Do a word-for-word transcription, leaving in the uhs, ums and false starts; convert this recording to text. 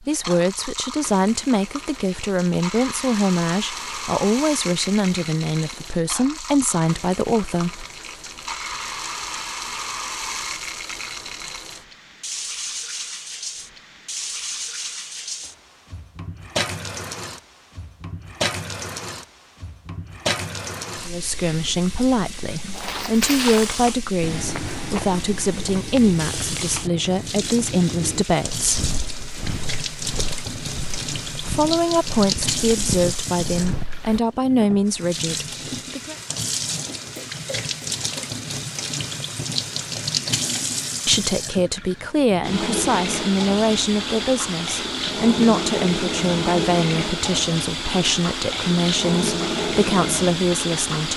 These words, which are designed to make of the gift a remembrance or homage, are always written under the name of the person and signed by the author. Skirmishing politely, and to yield by degrees, without exhibiting any marks of displeasure at these endless debates. Following are points to be observed by them, and are by no means rigid. Should take care to be clear and precise in the narration of their business, and not to importune by vain repetitions or passionate declamations the counsellor who is listening